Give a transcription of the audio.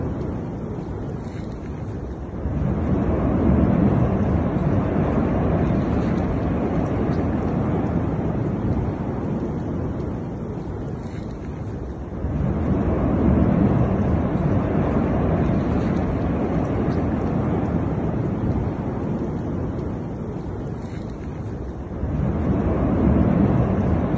(no speech)